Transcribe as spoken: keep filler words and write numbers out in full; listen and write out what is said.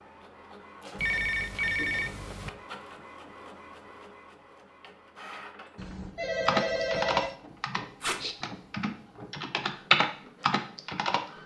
(no speech)